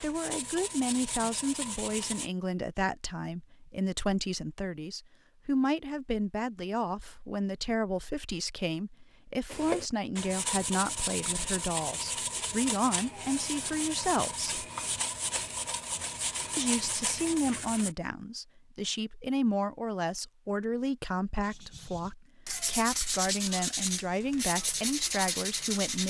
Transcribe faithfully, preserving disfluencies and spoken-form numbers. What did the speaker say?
There were a good many thousands of boys in England at that time, in the twenties and thirties, who might have been badly off when the terrible fifties came if Florence Nightingale had not played with her dolls. Read on and see for yourselves. She was used to seeing them on the downs, the sheep in a more or less orderly, compact flock, Cap guarding them and driving back any stragglers who went